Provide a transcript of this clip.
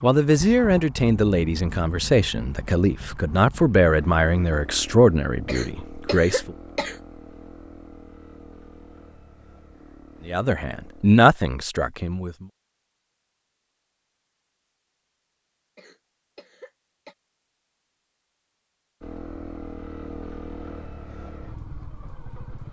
While the vizier entertained the ladies in conversation, the caliph could not forbear admiring their extraordinary beauty, graceful. On the other hand, nothing struck him with